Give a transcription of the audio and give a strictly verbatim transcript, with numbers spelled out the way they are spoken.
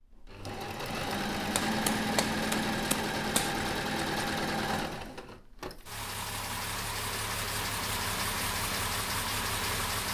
(no speech)